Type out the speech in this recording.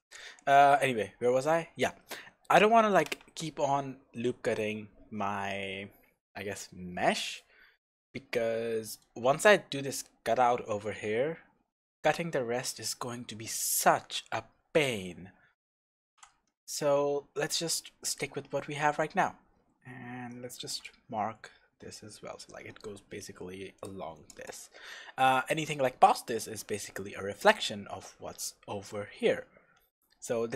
Anyway, where was I? Yeah, I don't want to like keep on loop cutting my, I guess, mesh, because once I do this cutout over here, cutting the rest is going to be such a pain. So let's just stick with what we have right now, and let's just mark this as well, so like it goes basically along this. Anything like past this is basically a reflection of what's over here. So